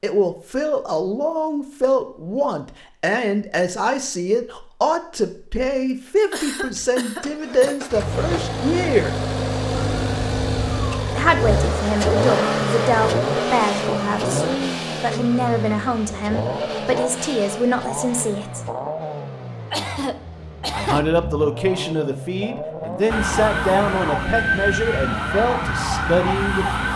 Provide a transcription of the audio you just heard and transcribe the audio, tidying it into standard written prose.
It will fill a long-felt want, and, as I see it, ought to pay 50% dividends the first year. I had waited for him at the door of the dull, baleful house, that had never been a home to him, but his tears would not let him see it. I hunted up the location of the feed, and then sat down on a peck measure and fell to studying the feed.